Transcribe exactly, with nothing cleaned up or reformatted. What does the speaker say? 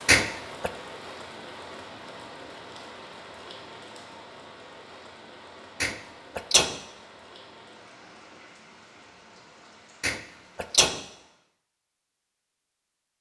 (no speech)